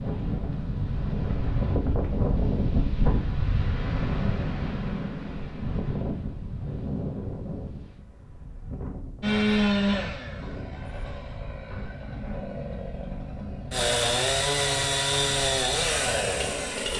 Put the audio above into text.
(no speech)